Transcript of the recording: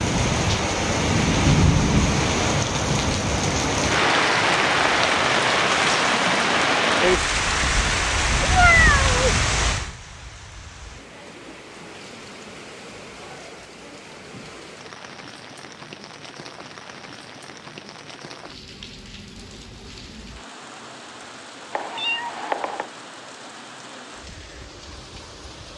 (no speech)